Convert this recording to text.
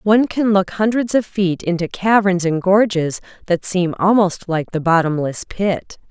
One can look hundreds of feet into caverns and gorges that seem almost like the bottomless pit.